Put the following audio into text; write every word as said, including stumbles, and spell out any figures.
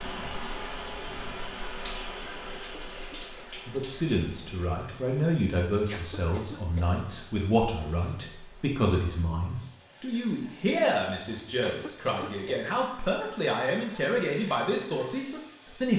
I've got cylinders to write, for I know you divert yourselves on nights with what I write, because it is mine. Do you hear, Missus Jones? Cried he again. How pertly I am interrogated by this saucy...